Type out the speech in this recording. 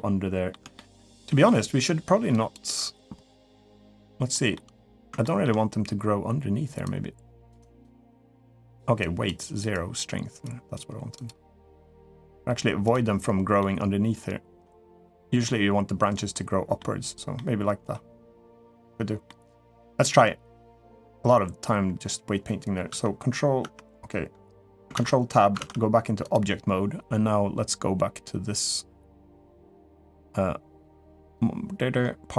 under there. To be honest, we should probably not... Let's see. I don't really want them to grow underneath here, maybe. Okay, weight, 0, strength. That's what I wanted. Actually, avoid them from growing underneath here. Usually you want the branches to grow upwards, so maybe like that. Could do. Let's try it. A lot of time just weight painting there. So control, okay. Control tab, go back into object mode, and now let's go back to this part